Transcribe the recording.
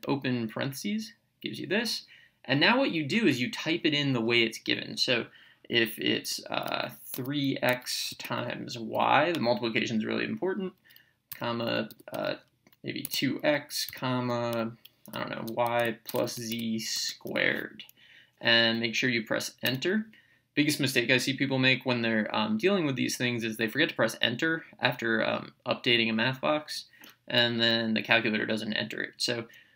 open parentheses, gives you this. And now what you do is you type it in the way it's given. So if it's 3x times y, the multiplication is really important, comma, maybe 2x, comma, I don't know, y plus z squared. And make sure you press enter. Biggest mistake I see people make when they're dealing with these things is they forget to press enter after updating a math box, and then the calculator doesn't enter it. So